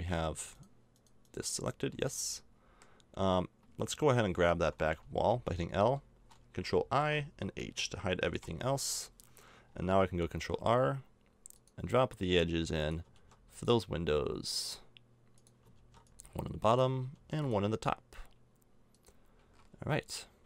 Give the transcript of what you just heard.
We have this selected, yes. Let's go ahead and grab that back wall by hitting L, Control I, and H to hide everything else. And now I can go Control R and drop the edges in for those windows. One in the bottom and one in the top. All right,